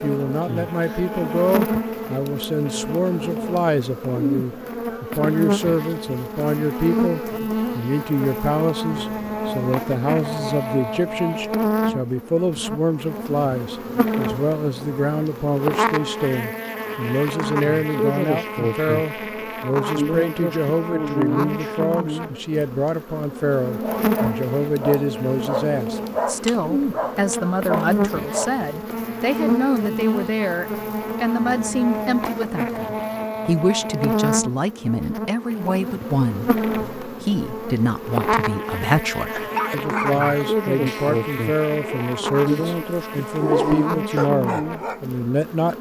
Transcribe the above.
You will not let my people go. I will send swarms of flies upon you, upon your servants and upon your people, and into your palaces, so that the houses of the Egyptians shall be full of swarms of flies, as well as the ground upon which they stand. And Moses and Aaron had gone out from Pharaoh. Moses prayed to Jehovah to remove the frogs which he had brought upon Pharaoh, and Jehovah did as Moses asked. Still, as the mother mud turtle said, they had known that they were there, and the mud seemed empty without them. He wished to be just like him in every way but one. He did not want to be a bachelor. The flies may depart from Pharaoh, from his servants, and from his people tomorrow, and they met not